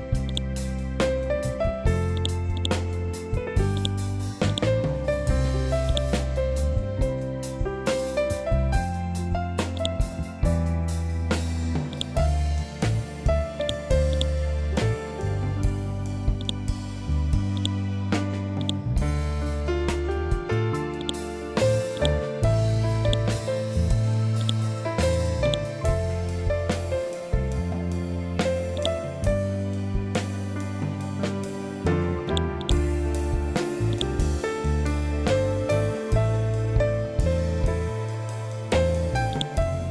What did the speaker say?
(no speech)